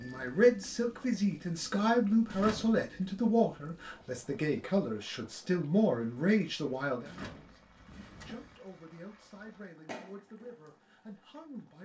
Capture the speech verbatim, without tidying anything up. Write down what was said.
my red silk visite and sky-blue parasolette into the water, lest the gay colours should still more enrage the wild animals, jumped over the outside railing towards the river, and hung by